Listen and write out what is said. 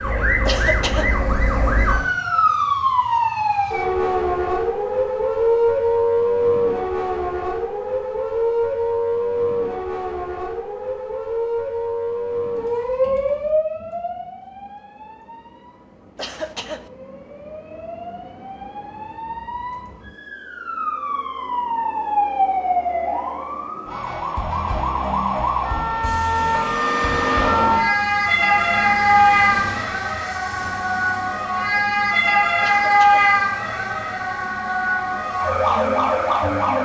(no speech)